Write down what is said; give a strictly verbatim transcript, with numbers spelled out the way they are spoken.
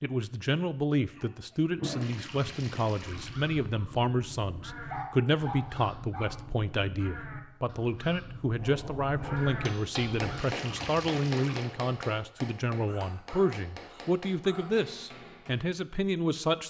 It was the general belief that the students in these Western colleges, many of them farmers' sons, could never be taught the West Point idea. But the lieutenant who had just arrived from Lincoln received an impression startlingly in contrast to the general one. "Pershing, what do you think of this?" And his opinion was such